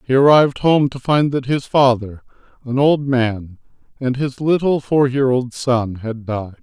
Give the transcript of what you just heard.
He arrived home to find that his father, an old man, and his little 4-year-old son had died.